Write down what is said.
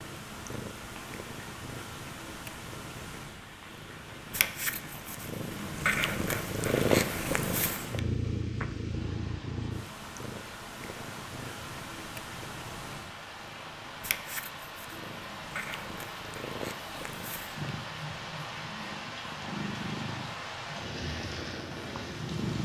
(no speech)